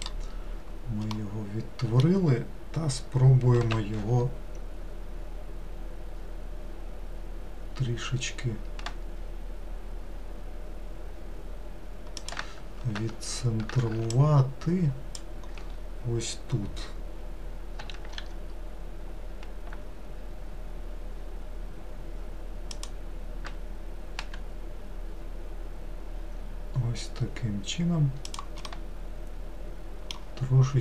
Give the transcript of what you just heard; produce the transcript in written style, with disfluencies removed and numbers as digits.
Ми його відтворили та спробуємо його трішечки відцентрувати ось тут. Ось таким чином. Трошечки